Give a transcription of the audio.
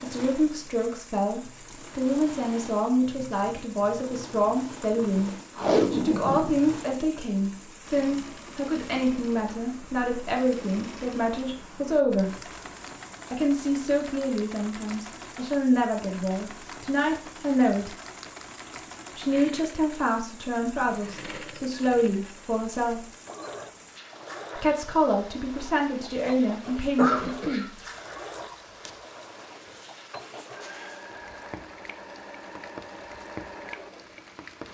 As the rhythmic strokes fell, the woman sang a song which was like the voice of a strong, steady wind. She took all things as they came, since how could anything matter now that everything that mattered was over? I can see so clearly sometimes. I shall never get well. Tonight I know it. She knew just how fast to turn for others, so slowly for herself. The cat's collar to be presented to the owner in payment of the fee.